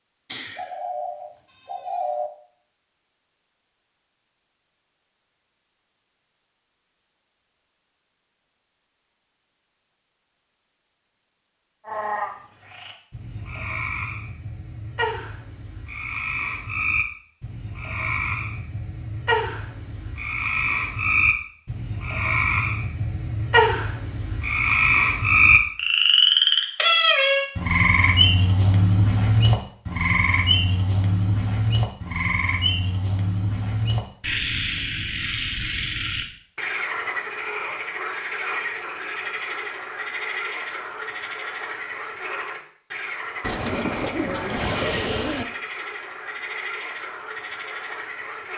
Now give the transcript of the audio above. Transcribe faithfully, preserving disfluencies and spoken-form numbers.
(no speech)